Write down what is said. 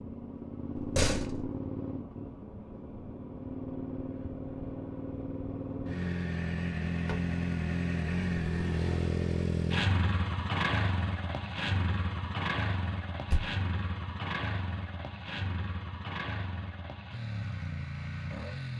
(no speech)